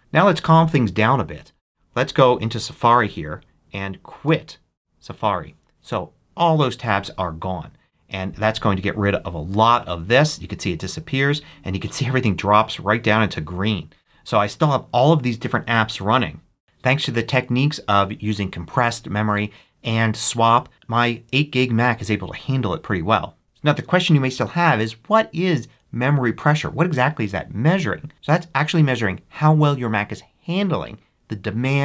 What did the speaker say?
Now let's calm things down a bit. Let's go into Safari here and quit Safari. So all those tabs are gone. And that's going to get rid of a lot of this. You can see it disappears and you can see everything drops right down into green. So I still have all of these different apps running. Thanks to the techniques of using compressed memory and swap, my 8 gig Mac is able to handle it pretty well. Now the question you may still have is, what is memory pressure? What exactly is that measuring? So that's actually measuring how well your Mac is handling the demand